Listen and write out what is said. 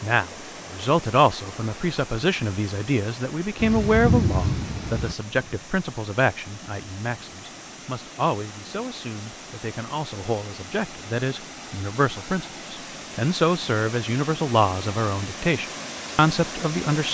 Now, it resulted also from the presupposition of these ideas that we became aware of a law that the subjective principles of action, i.e. maxims, must always be so assumed that they can also hold as objective, that is, universal principles, and so serve as universal laws of our own dictation. The concept of the understanding